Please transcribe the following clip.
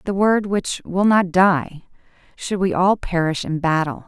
the word which will not die, should we all perish in battle.